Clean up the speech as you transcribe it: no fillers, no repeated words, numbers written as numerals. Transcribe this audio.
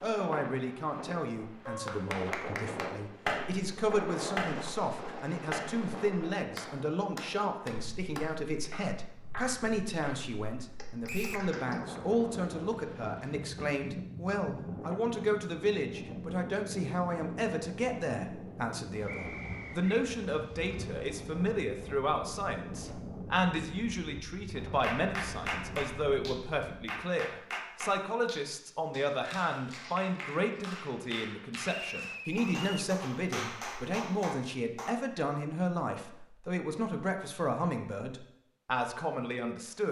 Oh, I really can't tell you, answered the mole indifferently. It is covered with something soft, and it has 2 thin legs and a long sharp thing sticking out of its head. Past many towns she went, and the people on the banks all turned to look at her and exclaimed, Well, I want to go to the village, but I don't see how I am ever to get there, answered the other. The notion of data is familiar throughout science, and is usually treated by men of science as though it were perfectly clear. Psychologists, on the other hand, find great difficulty in the conception. He needed no second bidding, but ate more than she had ever done in her life, though it was not a breakfast for a hummingbird. As commonly understood,